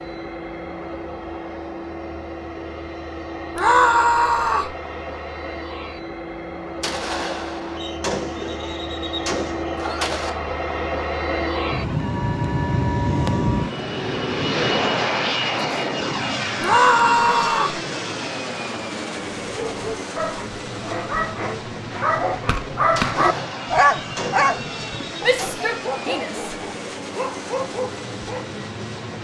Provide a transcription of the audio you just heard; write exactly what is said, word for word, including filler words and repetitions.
Mister Penis!